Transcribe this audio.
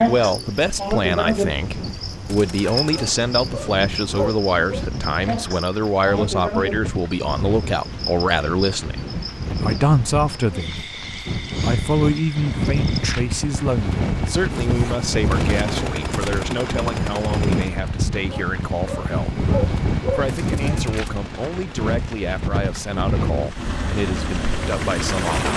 Well, the best plan, I think, would be only to send out the flashes over the wires at times when other wireless operators will be on the lookout, or rather listening. I dance after them. I follow even faint traces lonely. Certainly we must save our gasoline, for there is no telling how long we may have to stay here and call for help. For I think an answer will come only directly after I have sent out a call, and it has been picked up by some operator.